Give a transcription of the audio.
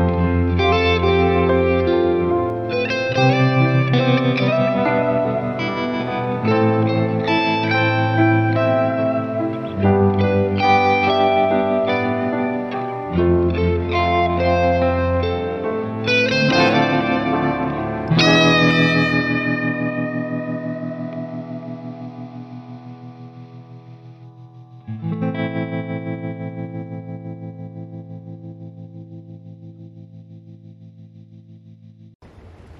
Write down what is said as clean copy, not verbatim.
(no speech)